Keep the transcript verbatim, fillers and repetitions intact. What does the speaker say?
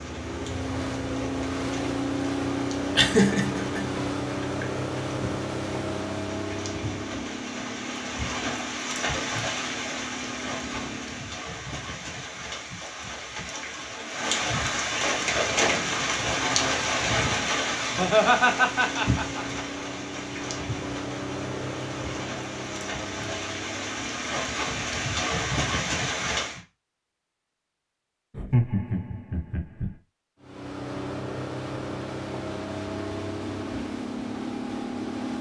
(no speech)